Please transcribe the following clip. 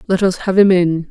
Let us have him in.